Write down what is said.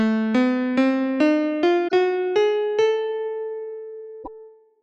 (no speech)